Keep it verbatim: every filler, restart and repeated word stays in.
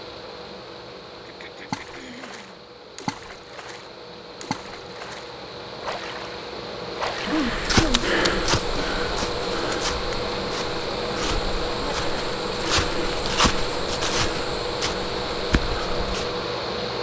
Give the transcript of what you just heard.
(no speech)